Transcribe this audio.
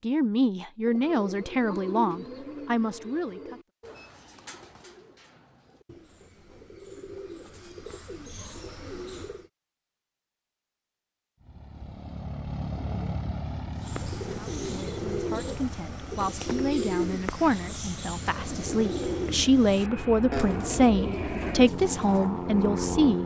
Dear me, your nails are terribly long. I must really cut them. To his heart's content, whilst he lay down in a corner and fell fast asleep. She lay before the prince, saying, "Take this home, and you'll see